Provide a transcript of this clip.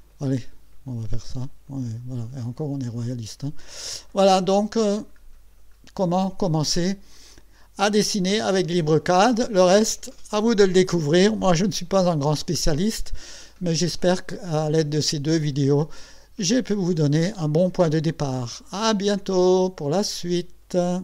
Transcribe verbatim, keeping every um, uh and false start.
Allez, on va faire ça. Ouais, voilà. Et encore, on est royaliste. Hein. Voilà, donc, euh, comment commencer à dessiner avec LibreCAD? Le reste, à vous de le découvrir. Moi, je ne suis pas un grand spécialiste, mais j'espère qu'à l'aide de ces deux vidéos, j'ai pu vous donner un bon point de départ. À bientôt pour la suite.